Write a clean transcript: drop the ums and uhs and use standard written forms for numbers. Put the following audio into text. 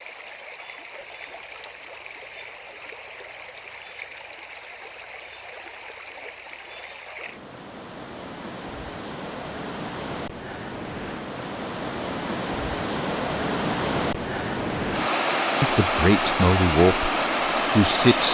The great moly warp, who sits